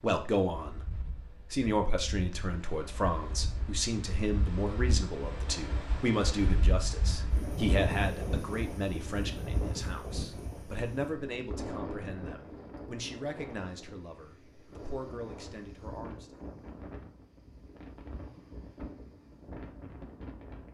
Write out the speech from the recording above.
Well, go on. Signor Pastrini turned towards Franz, who seemed to him the more reasonable of the two. We must do him justice. He had had a great many Frenchmen in his house, but had never been able to comprehend them. When she recognized her lover, the poor girl extended her arms to him.